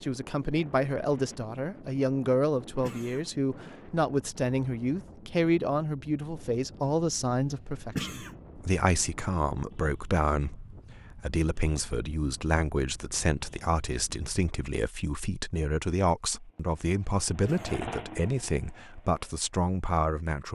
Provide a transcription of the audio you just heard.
She was accompanied by her eldest daughter, a young girl of 12 years who, notwithstanding her youth, carried on her beautiful face all the signs of perfection. The icy calm broke down. Adela Pingsford used language that sent the artist instinctively a few feet nearer to the ox, and of the impossibility that anything but the strong power of natural